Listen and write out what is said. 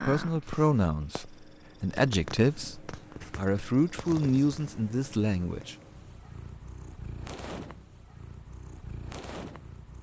Personal pronouns and adjectives are a fruitful nuisance in this language.